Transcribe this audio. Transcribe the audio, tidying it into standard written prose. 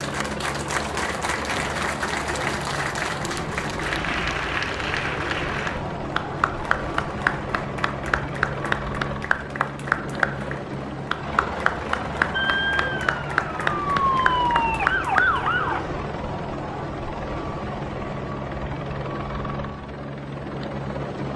(no speech)